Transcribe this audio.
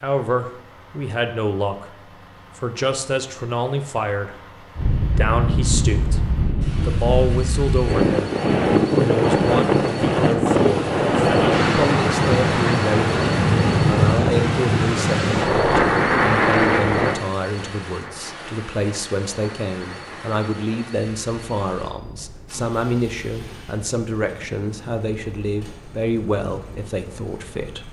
However, we had no luck, for just as Trinalny fired, down he stooped. The ball whistled over him, when it was one of the other four. Into the woods, to the place whence they came, and I would leave them some firearms, some ammunition, and some directions how they should live very well if they thought fit.